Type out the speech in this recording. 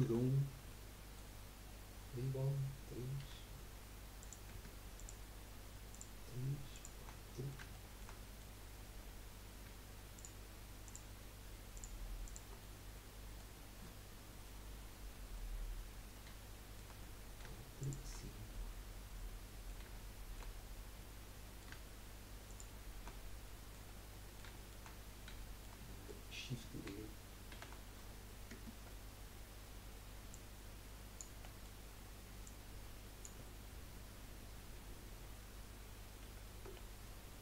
1, bem bom, 3, 4. Shift dele.